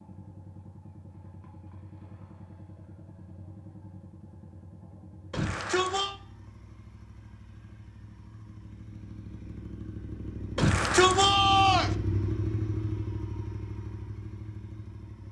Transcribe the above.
(no speech)